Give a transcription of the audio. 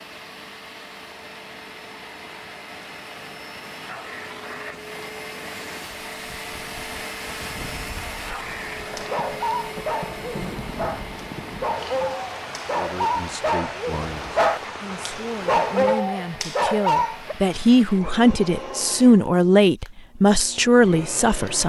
And swore that no man could kill, that he who hunted it soon or late must surely suffer some.